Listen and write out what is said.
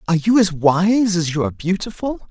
Are you as wise as you are beautiful?